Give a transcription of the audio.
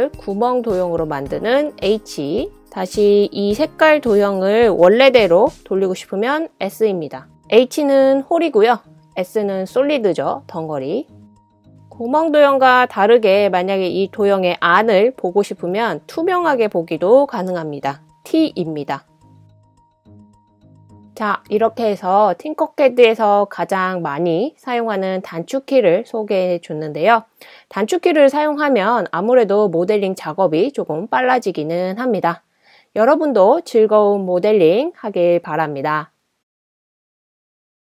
구멍 도형으로 만드는 H, 다시 이 색깔 도형을 원래대로 돌리고 싶으면 S입니다. H는 홀이고요. S는 솔리드죠, 덩어리. 구멍 도형과 다르게 만약에 이 도형의 안을 보고 싶으면 투명하게 보기도 가능합니다. T입니다. 자, 이렇게 해서 팅커캐드에서 가장 많이 사용하는 단축키를 소개해 줬는데요. 단축키를 사용하면 아무래도 모델링 작업이 조금 빨라지기는 합니다. 여러분도 즐거운 모델링 하길 바랍니다.